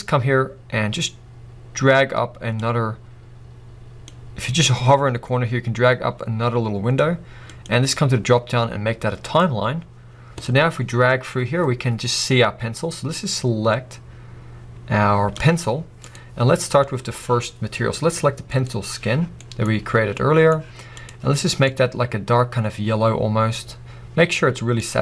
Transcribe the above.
come here and just drag up another, if you just hover in the corner here, you can drag up another little window, and this comes to the drop down and make that a timeline. So now if we drag through here, we can just see our pencil. So let's just select our pencil, and let's start with the first material. So let's select the pencil skin that we created earlier, and let's just make that like a dark kind of yellow almost. Make sure it's really